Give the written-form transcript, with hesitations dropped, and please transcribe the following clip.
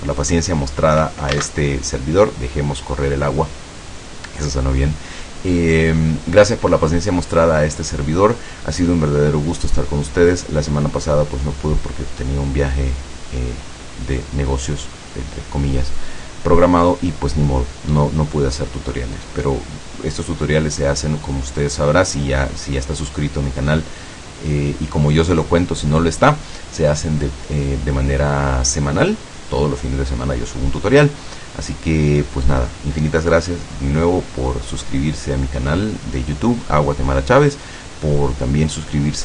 la paciencia mostrada a este servidor. Dejemos correr el agua, eso sonó bien. Gracias por la paciencia mostrada a este servidor. Ha sido un verdadero gusto estar con ustedes. La semana pasada pues no pude porque tenía un viaje de negocios, entre comillas, programado, y pues ni modo, no pude hacer tutoriales. Pero estos tutoriales se hacen, como ustedes sabrán, si ya está suscrito a mi canal, y como yo se lo cuento, si no lo está, se hacen de manera semanal. Todos los fines de semana yo subo un tutorial. Así que pues nada, infinitas gracias de nuevo por suscribirse a mi canal de YouTube, a Guatemala Chávez, por también suscribirse